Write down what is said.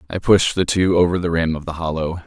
I pushed the two over the rim of the hollow,